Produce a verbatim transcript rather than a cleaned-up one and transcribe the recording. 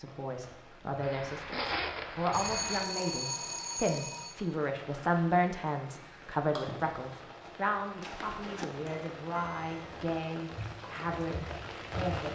of boys, although their sisters, who were almost young maidens, thin, feverish, with sunburnt hands, covered with freckles, crowned with poppies, and ears of rye, gay, haggard, awful,